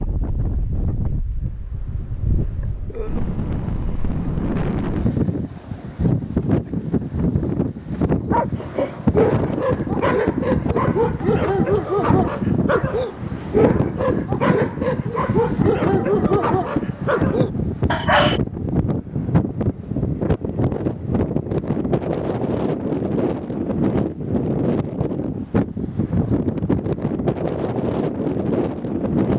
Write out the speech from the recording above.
(no speech)